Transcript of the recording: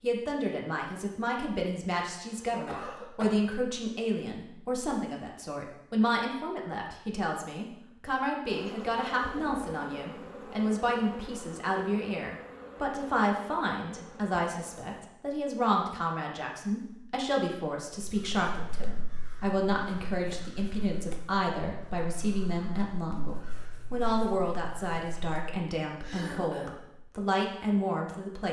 He had thundered at Mike as if Mike had been His Majesty's government, or the encroaching alien, or something of that sort. When my informant left, he tells me, Comrade B had got a half Nelson on you, and was biting pieces out of your ear. But if I find, as I suspect, that he has wronged Comrade Jackson, I shall be forced to speak sharply to him. I will not encourage the impudence of either by receiving them at Longbourn. When all the world outside is dark and damp and cold, the light and warmth of the place